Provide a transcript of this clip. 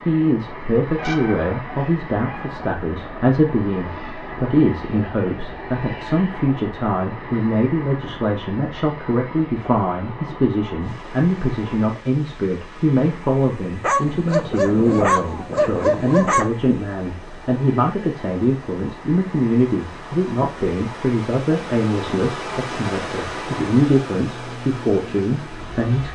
He is perfectly aware of his doubtful status as a being, but is in hopes that at some future time there may be legislation that shall correctly define his position and the position of any spirit who may follow him into the material world. Troy, an intelligent man, and he might have attained influence in the community had it not been for his utter aimlessness of character, his indifference to fortune, and his